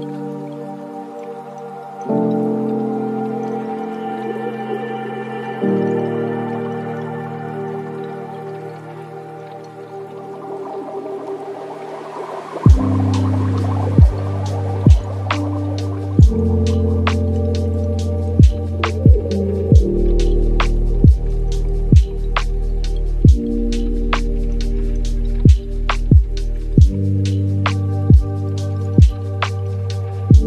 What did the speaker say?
(no speech)